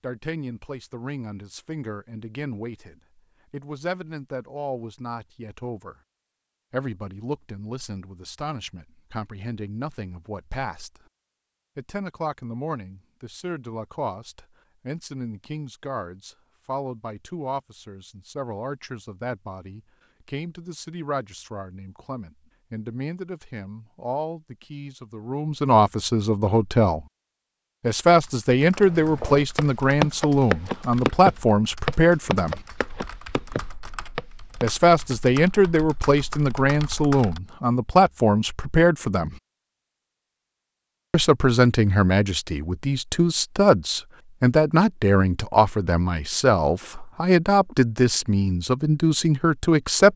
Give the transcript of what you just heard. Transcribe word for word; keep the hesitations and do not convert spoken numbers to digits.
D'Artagnan placed the ring on his finger and again waited. It was evident that all was not yet over. Everybody looked and listened with astonishment, comprehending nothing of what passed. At ten o'clock in the morning, the Sieur de la Coste, ensign in the king's guards, followed by two officers and several archers of that body, came to the city registrar named Clement, and demanded of him all the keys of the rooms and offices of the hotel. As fast as they entered, they were placed in the grand saloon, on the platforms prepared for them. As fast as they entered, they were placed in the grand saloon, on the platforms prepared for them. Of presenting Her Majesty with these two studs, and that not daring to offer them myself, I adopted this means of inducing her to accept